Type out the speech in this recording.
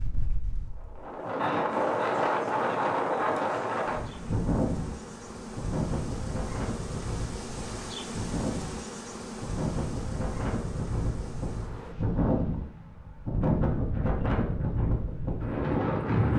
(no speech)